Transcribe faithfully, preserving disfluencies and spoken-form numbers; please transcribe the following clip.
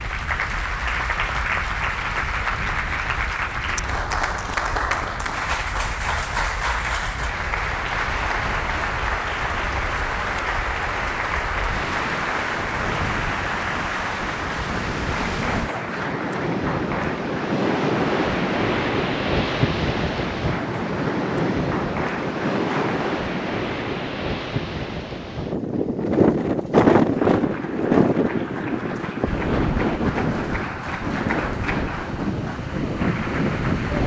(no speech)